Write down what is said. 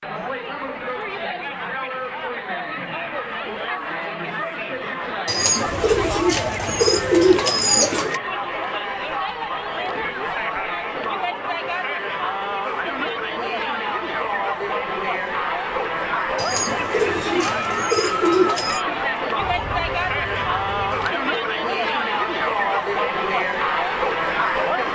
(no speech)